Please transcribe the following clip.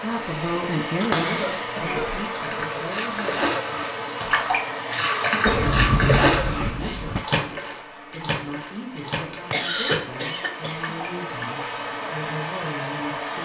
Half a bowl and